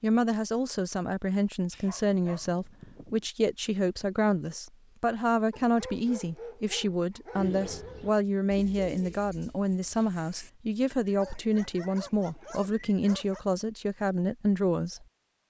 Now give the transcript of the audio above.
Your mother has also some apprehensions concerning yourself, which yet she hopes are groundless; but however cannot be easy, if she would, unless, while you remain here in the garden, or in this summer house, you give her the opportunity once more of looking into your closet, your cabinet, and drawers.